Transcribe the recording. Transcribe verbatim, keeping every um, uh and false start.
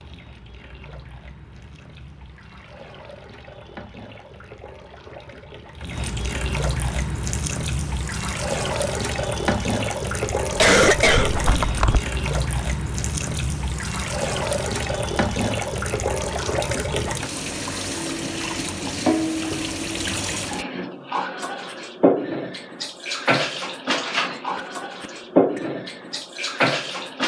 (no speech)